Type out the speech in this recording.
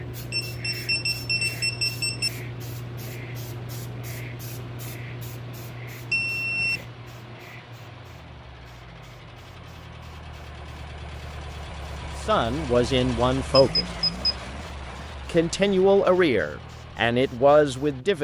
Sun was in one focus. Continual arrear, and it was with difficulty